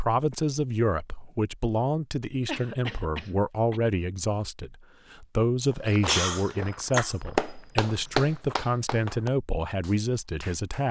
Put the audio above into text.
provinces of Europe, which belonged to the Eastern Emperor, were already exhausted. Those of Asia were inaccessible, and the strength of Constantinople had resisted his attack.